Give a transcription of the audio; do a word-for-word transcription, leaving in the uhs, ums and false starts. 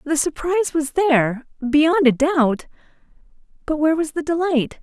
The surprise was there, beyond a doubt. But where was the delight?